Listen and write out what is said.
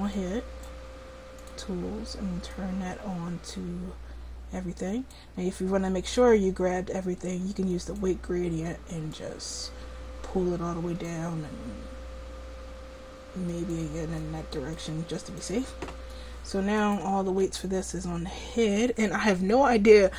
I'll hit tools and turn that on to everything. Now if you want to make sure you grabbed everything, you can use the weight gradient and just pull it all the way down and maybe again in that direction just to be safe. So now all the weights for this is on the head, and I have no idea